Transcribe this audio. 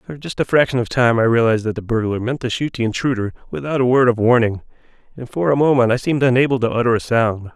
For just a fraction of time I realized that the burglar meant to shoot the intruder without a word of warning, and for a moment I seemed unable to utter a sound.